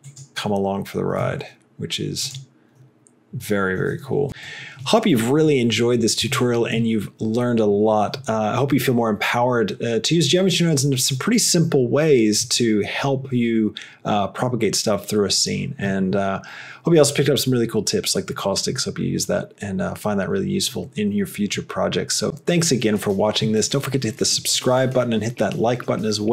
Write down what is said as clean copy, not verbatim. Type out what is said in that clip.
come along for the ride, which is very, very cool. Hope you've really enjoyed this tutorial and you've learned a lot. I hope you feel more empowered to use geometry nodes in some pretty simple ways to help you propagate stuff through a scene. And hope you also picked up some really cool tips like the caustics. Hope you use that and find that really useful in your future projects. So thanks again for watching this. Don't forget to hit the subscribe button and hit that like button as well.